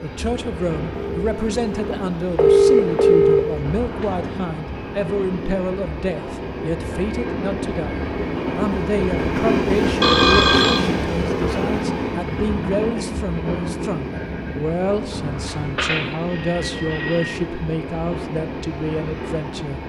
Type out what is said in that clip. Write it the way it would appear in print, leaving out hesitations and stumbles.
The Church of Rome, represented under the similitude of a milk-white hind, ever in peril of death, yet fated not to die. On the day of the coronation, the opposition to his designs had been grown stronger and stronger. "Well," said Sancho, "how does your worship make out that to be an adventure?"